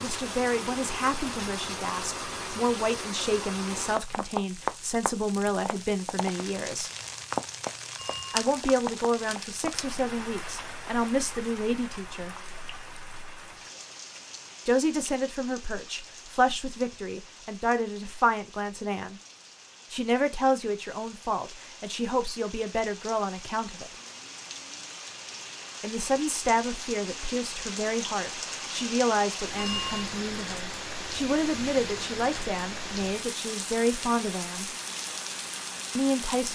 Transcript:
Mr. Barry, what has happened to her? She gasped, more white and shaken than the self-contained, sensible Marilla had been for many years. I won't be able to go around for 6 or 7 weeks, and I'll miss the new lady teacher. Josie descended from her perch, flushed with victory, and darted a defiant glance at Anne. She never tells you it's your own fault, and she hopes you'll be a better girl on account of it. In the sudden stab of fear that pierced her very heart, she realized what Anne had come to mean to her. She would have admitted that she liked Anne, nay, that she was very fond of Anne. Any enticement